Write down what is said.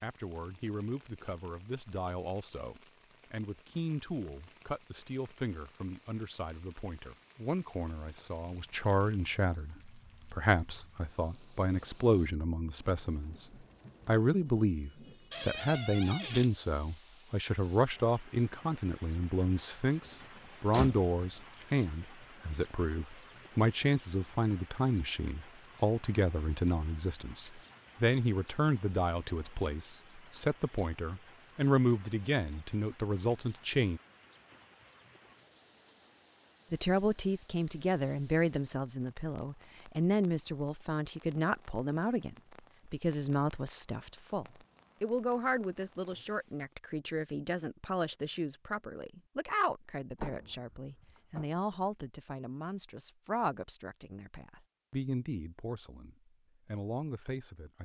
Afterward, he removed the cover of this dial also, and with keen tool cut the steel finger from the underside of the pointer. One corner I saw was charred and shattered, perhaps, I thought, by an explosion among the specimens. I really believe that had they not been so, I should have rushed off incontinently and blown Sphinx, Bronze doors, and, as it proved, my chances of finding the time machine altogether into non-existence. Then he returned the dial to its place, set the pointer, and removed it again to note the resultant change. The terrible teeth came together and buried themselves in the pillow, and then Mr. Wolf found he could not pull them out again, because his mouth was stuffed full. "It will go hard with this little short-necked creature if he doesn't polish the shoes properly. Look out!" cried the parrot sharply, and they all halted to find a monstrous frog obstructing their path. Be indeed porcelain, and along the face of it